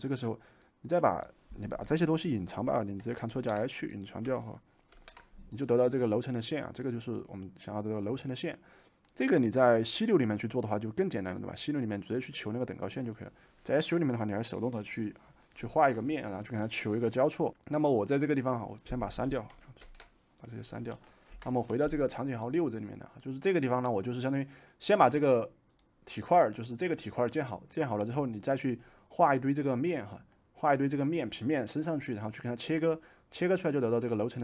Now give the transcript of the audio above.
这个时候你把这些东西隐藏吧，你直接 Ctrl+H 隐藏掉哈，你就得到这个楼层的线啊，这个就是我们想要这个楼层的线。这个你在C6里面去做的话就更简单了，对吧？C6里面直接去求那个等高线就可以了。在 S9里面的话，你还手动的去画一个面，然后去给它求一个交错。那么我在这个地方哈，我先把删掉，把这些删掉。那么回到这个场景号6这里面的，就是这个地方呢，我就是相当于先把这个体块，就是这个体块建好了之后，你再去画一堆这个面哈，画一堆这个面平面升上去，然后去给它切割出来，就得到这个楼层的